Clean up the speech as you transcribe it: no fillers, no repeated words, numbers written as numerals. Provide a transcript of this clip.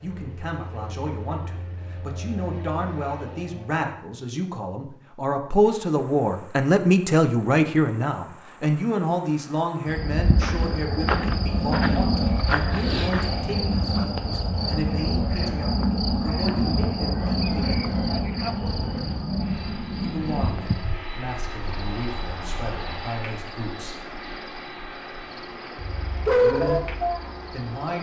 You can camouflage all you want to, but you know darn well that these radicals, as you call them, are opposed to the war. And let me tell you right here and now, and you and all these long-haired men and short-haired women can beat all you want to, but we're going to take these countries, and if they ain't patriotic, we're going to make them be patriotic. People want masculine and reefer and sweater and high-laced boots. Women, then why